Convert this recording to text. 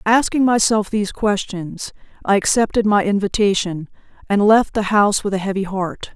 Asking myself these questions, I accepted my invitation and left the house with a heavy heart.